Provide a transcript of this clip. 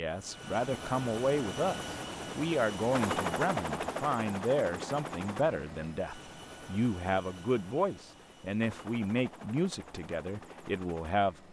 Yes, rather come away with us. We are going to Bremen to find there something better than death. You have a good voice, and if we make music together, it will have